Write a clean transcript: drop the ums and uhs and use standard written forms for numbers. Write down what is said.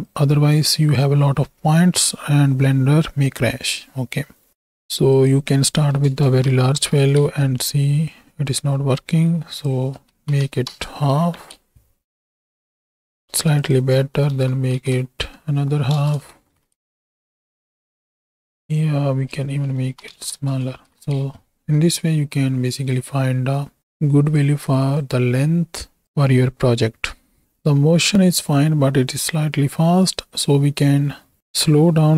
otherwise you have a lot of points and Blender may crash. Okay, so you can start with the very large value and see it is not working, so make it half, slightly better, then make it another half. Yeah, we can even make it smaller. So in this way you can basically find a good value for the length for your project. The motion is fine, but it is slightly fast, so we can slow down